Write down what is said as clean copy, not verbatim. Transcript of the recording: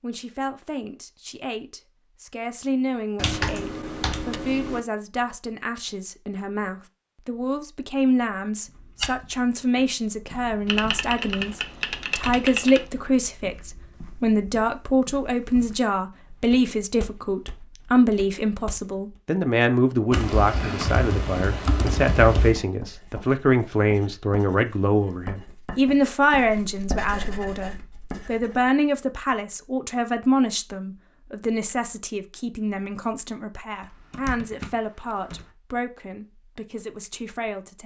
When she felt faint she ate, scarcely knowing what she ate, for food was as dust and ashes in her mouth. The wolves became lambs. Such transformations occur in last agonies. Tigers lick the crucifix. When the dark portal opens ajar, belief is difficult, unbelief impossible. Then the man moved the wooden block to the side of the fire and sat down facing us, the flickering flames throwing a red glow over him. Even the fire engines were out of order, though the burning of the palace ought to have admonished them of the necessity of keeping them in constant repair. Hands that fell apart, broken, because it was too frail to take.